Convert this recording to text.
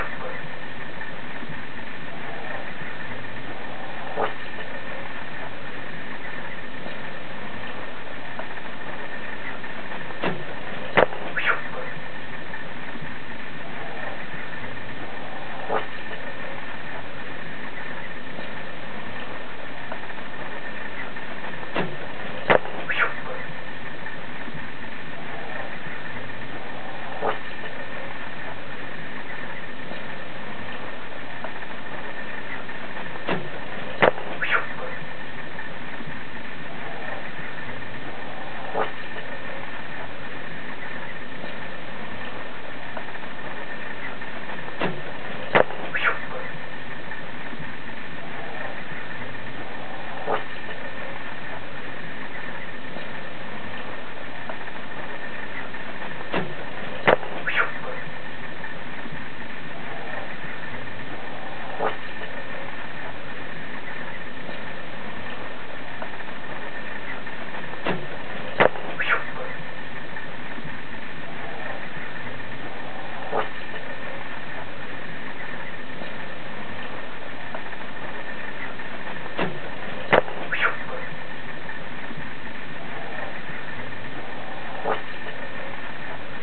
(no speech)